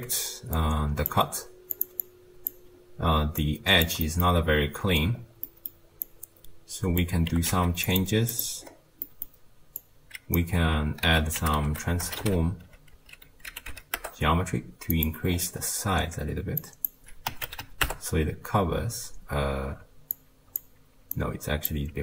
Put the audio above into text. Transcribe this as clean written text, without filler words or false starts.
the cut. The edge is not very clean, so we can do some changes. We can add some transform geometry to increase the size a little bit, so it covers. No, it's actually